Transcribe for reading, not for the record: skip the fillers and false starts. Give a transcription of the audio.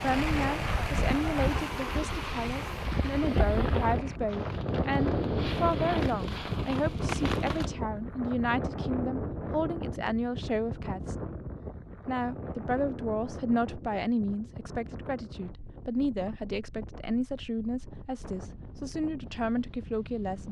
Burning Man has emulated the crystal palace in a very private boat, and for very long I hope to see every town in the United Kingdom holding its annual show of cats. Now, the Brother of Dwarfs had not by any means expected gratitude, but neither had they expected any such rudeness as this, so soon they determined to give Loki a lesson.